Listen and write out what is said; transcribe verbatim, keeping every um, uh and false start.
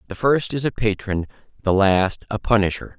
The first is a patron, the last a punisher.